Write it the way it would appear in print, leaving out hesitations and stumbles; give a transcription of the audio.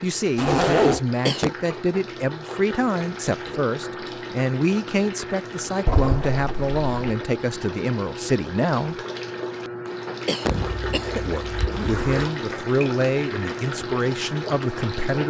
You see, it was magic that did it every time except first, and we can't expect the cyclone to happen along and take us to the Emerald City now. With him, the thrill lay in the inspiration of the competitive